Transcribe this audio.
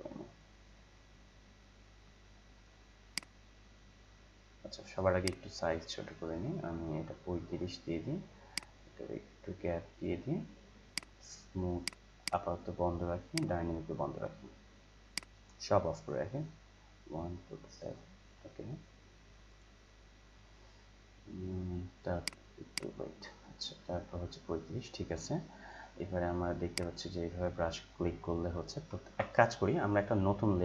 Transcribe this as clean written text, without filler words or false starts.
আচ্ছা, সবার আগে একটু সাইজ ছোট করে নিই। আমি এটা 35 দিয়ে দিই, এটা একটু গ্যাপ দিয়ে দিই, স্মুথ আপাতত বন্ধ রাখি, ডাইনামিকও বন্ধ রাখি, সব অফ করে রাখি। 147 ওকে। একটু ওয়েট। আচ্ছা, তারপর হচ্ছে 35, ঠিক আছে। এবারে আমরা দেখতে পাচ্ছি যে এইভাবে ব্রাশ ক্লিক করলে হচ্ছে। তো এক কাজ করি, আমরা একটা নতুন